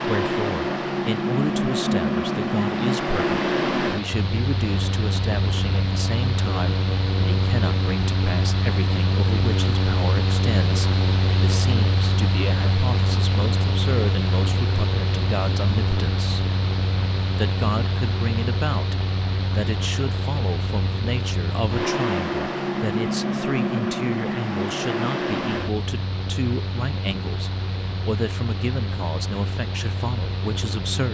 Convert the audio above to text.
Wherefore, in order to establish that God is perfect, we should be reduced to establishing at the same time that He cannot bring to pass everything over which His power extends. This seems to be a hypothesis most absurd and most repugnant to God's omnipotence. That God could bring it about, that it should follow from the nature of a triangle that its 3 interior angles should not be equal to 2 right angles, or that from a given cause no effect should follow, which is absurd.